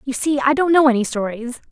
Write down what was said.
You see, I don't know any stories.